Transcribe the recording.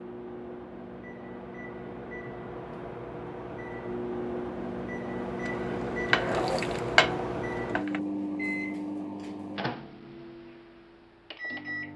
(no speech)